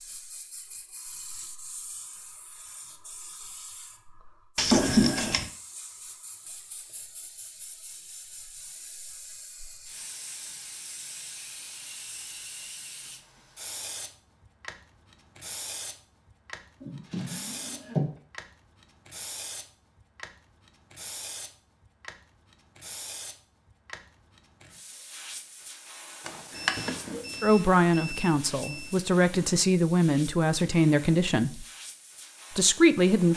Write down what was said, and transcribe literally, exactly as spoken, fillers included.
O'Brien of Council was directed to see the women to ascertain their condition. Discreetly hidden